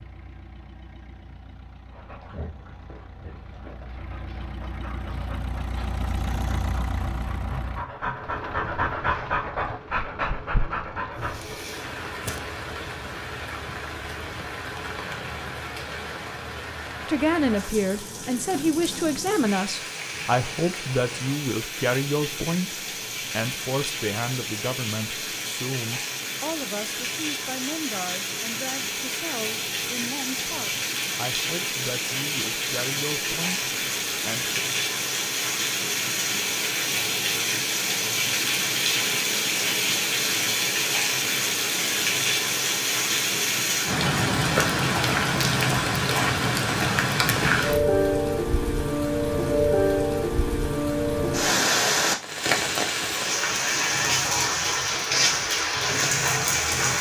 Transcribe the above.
Ganon appeared and said he wished to examine us. I hope that you will carry your point and force the hand of the government soon. All of us were seized by Mendars and dragged to cells in Men's Park. I hope that you will carry your point and...